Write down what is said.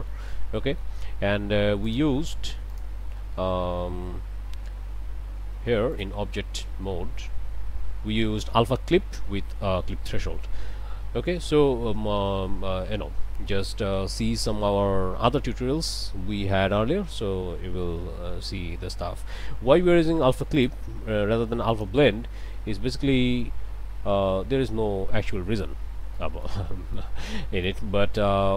Okay, and we used here in object mode we used alpha clip with clip threshold. Okay, so you know, just see some of our other tutorials we had earlier, so you will see the stuff. Why we are using alpha clip rather than alpha blend is basically there is no actual reason about in it, but